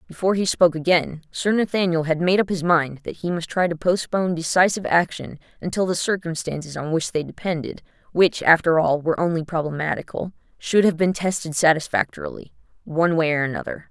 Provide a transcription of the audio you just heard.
Before he spoke again, Sir Nathaniel had made up his mind that he must try to postpone decisive action until the circumstances on which they depended, which, after all, were only problematical, should have been tested satisfactorily, one way or another.